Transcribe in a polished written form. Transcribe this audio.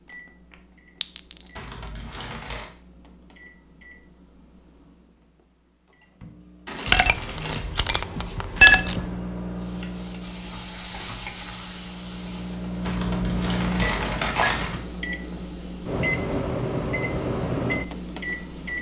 (no speech)